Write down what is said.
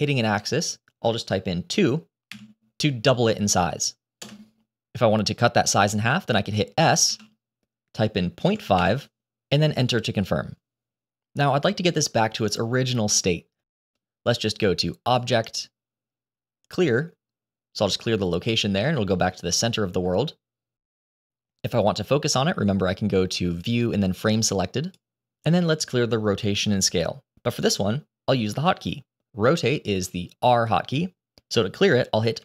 hitting an axis, I'll just type in 2 to double it in size. If I wanted to cut that size in half, then I could hit S, type in 0.5, and then enter to confirm. Now I'd like to get this back to its original state. Let's just go to Object, Clear. So I'll just clear the location there and it'll go back to the center of the world. If I want to focus on it, remember I can go to View and then Frame Selected. And then let's clear the rotation and scale. But for this one, I'll use the hotkey. Rotate is the R hotkey. So to clear it, I'll hit